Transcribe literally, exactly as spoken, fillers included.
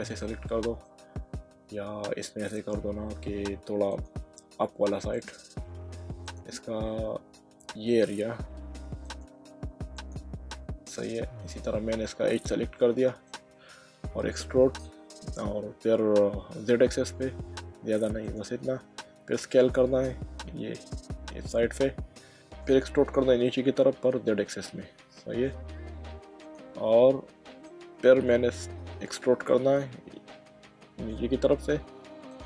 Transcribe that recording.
ऐसे सेलेक्ट कर दो या इसमें ऐसे कर दो ना कि थोड़ा अप वाला साइड, इसका ये एरिया सही है। इसी तरह मैंने इसका एज सेलेक्ट कर दिया और एक्सट्रूड, और फिर जेड एक्सेस पे ज़्यादा नहीं, बस इतना। फिर स्केल करना है ये इस साइड पे, फिर एक्सट्रूड करना है नीचे की तरफ पर जेड एक्सेस में, सही है। और फिर मैंने एक्सट्रूड करना है नीचे की तरफ से